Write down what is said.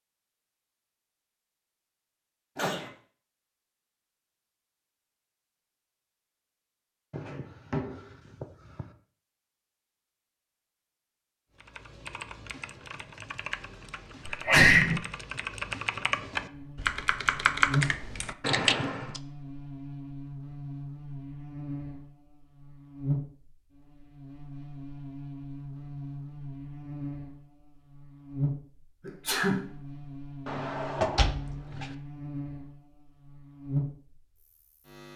(no speech)